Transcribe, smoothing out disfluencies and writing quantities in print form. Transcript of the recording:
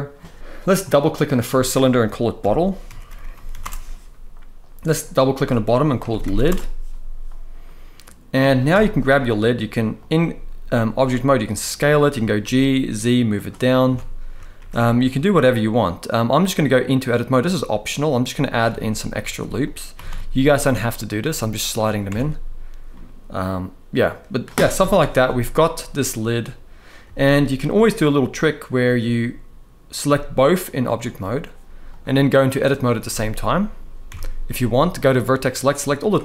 Let's double click on the first cylinder and call it bottle. Let's double click on the bottom and call it lid. And now you can grab your lid. You can, in object mode, you can scale it. You can go G, Z, move it down. You can do whatever you want. I'm just going to go into edit mode. This is optional. I'm just going to add in some extra loops. You guys don't have to do this. I'm just sliding them in. Yeah, but yeah, something like that. We've got this lid, and you can always do a little trick where you select both in object mode and then go into edit mode at the same time. If you want to go to vertex select all the